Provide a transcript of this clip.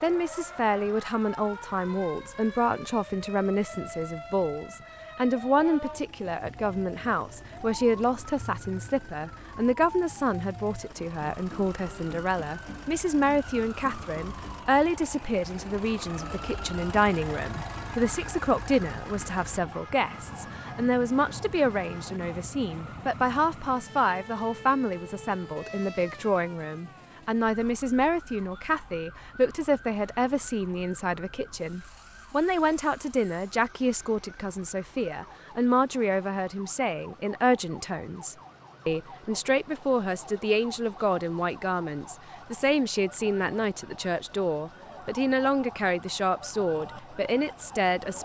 Then Mrs. Fairley would hum an old-time waltz and branch off into reminiscences of balls, and of one in particular at Government House, where she had lost her satin slipper, and the governor's son had brought it to her and called her Cinderella. Mrs. Merrithew and Catherine early disappeared into the regions of the kitchen and dining room, for the 6 o'clock dinner was to have several guests, and there was much to be arranged and overseen. But by 5:30 the whole family was assembled in the big drawing-room, and neither Mrs. Merrithew nor Cathy looked as if they had ever seen the inside of a kitchen. When they went out to dinner, Jackie escorted cousin Sophia, and Marjorie overheard him saying, in urgent tones, and straight before her stood the angel of God in white garments, the same she had seen that night at the church door, but he no longer carried the sharp sword, but in its stead a